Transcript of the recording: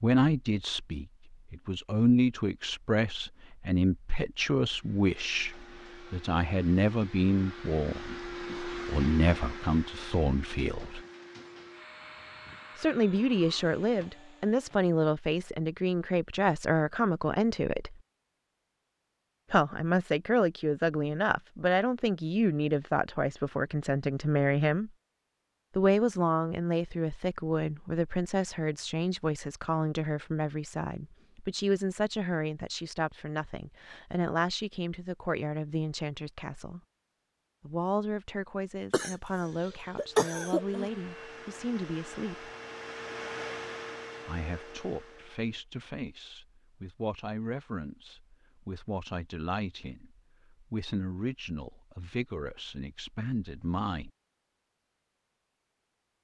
When I did speak, it was only to express an impetuous wish that I had never been born, or never come to Thornfield. Certainly beauty is short-lived, and this funny little face and a green crepe dress are a comical end to it. Well, I must say Curlicue is ugly enough, but I don't think you need have thought twice before consenting to marry him. The way was long and lay through a thick wood, where the princess heard strange voices calling to her from every side. But she was in such a hurry that she stopped for nothing, and at last she came to the courtyard of the enchanter's castle. The walls were of turquoises, and upon a low couch lay a lovely lady, who seemed to be asleep. I have talked face to face with what I reverence, with what I delight in, with an original, a vigorous and expanded mind.